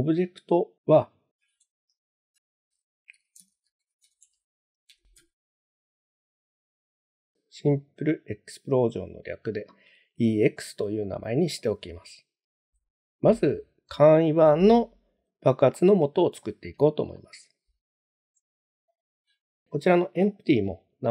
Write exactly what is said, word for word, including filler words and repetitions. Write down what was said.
オブジェクトは、シンプルエクスプロージョンの略で イーエックス という名前にしておきます。まず、簡易版の爆発の元を作っていこうと思います。こちらの empty も